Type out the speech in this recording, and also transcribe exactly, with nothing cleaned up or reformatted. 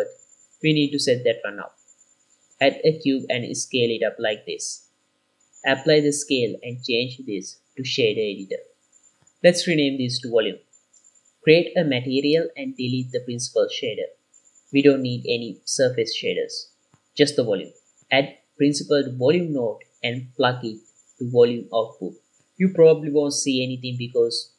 we need to set that one up. Add a cube and scale it up like this. Apply the scale and change this to shader editor. Let's rename this to volume. Create a material and delete the principal shader. We don't need any surface shaders, just the volume. Add principal to volume node and plug it to volume output. You probably won't see anything because